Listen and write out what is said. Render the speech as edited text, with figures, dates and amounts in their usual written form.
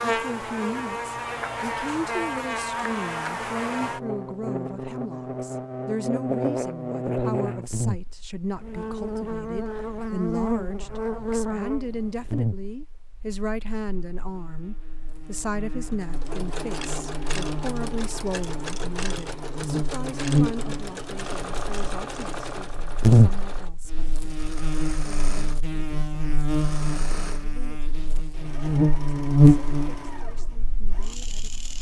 After a few minutes, we came to a little stream flowing through a grove of hemlocks. There's no reason why the power of sight should not be cultivated, enlarged, expanded indefinitely. His right hand and arm, the side of his neck and face were horribly swollen and livid. A surprising run of laughter against the resulting speaker somewhere else by